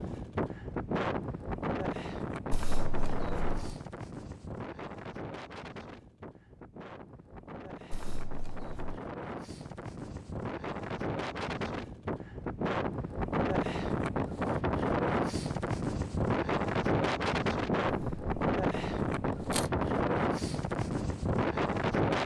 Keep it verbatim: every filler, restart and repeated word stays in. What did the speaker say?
(no speech)